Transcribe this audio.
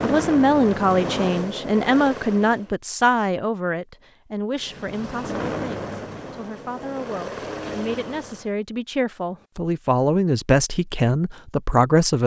It was a melancholy change, and Emma could not but sigh over it, and wish for impossible things, till her father awoke and made it necessary to be cheerful. Fully following as best he can the progress of